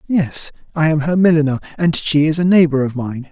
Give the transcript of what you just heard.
Yes, I am her milliner, and she is a neighbour of mine.